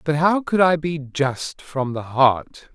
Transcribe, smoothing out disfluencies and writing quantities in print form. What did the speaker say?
But how could I be just from the heart?